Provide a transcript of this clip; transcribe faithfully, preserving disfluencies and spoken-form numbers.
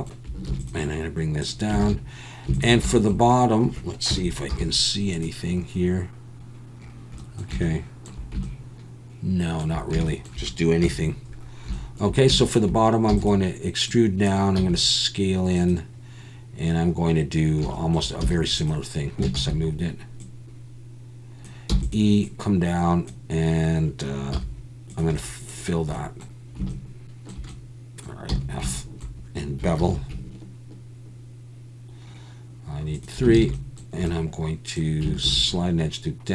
And I'm going to bring this down. And for the bottom, let's see if I can see anything here. Okay. No, not really. Just do anything. Okay, so for the bottom, I'm going to extrude down. I'm going to scale in. And I'm going to do almost a very similar thing. Oops, I moved it. E, come down, and uh, I'm going to fill that. All right, F, and bevel. I need three, and I'm going to slide an edge to down.